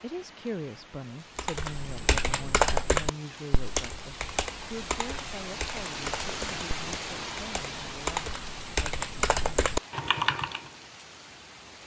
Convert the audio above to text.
It is curious, Bunny, said Henrietta one morning after an unusually late breakfast, to observe by what qualities certain individuals that stand in the light.